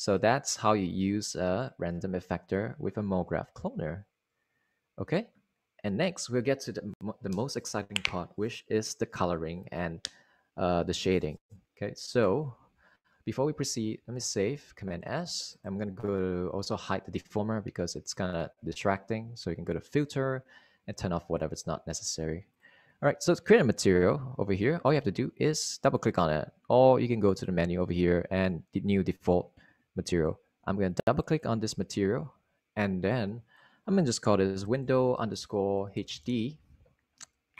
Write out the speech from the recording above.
So that's how you use a random effector with a MoGraph cloner. Okay, and next we'll get to the most exciting part, which is the coloring and the shading. Okay, so before we proceed, let me save, Command S. I'm gonna go also hide the deformer because it's kind of distracting. So you can go to Filter and turn off whatever's not necessary. All right, so to create a material over here, all you have to do is double click on it, or you can go to the menu over here and the new default material. I'm going to double click on this material, and then I'm going to just call this window_HD,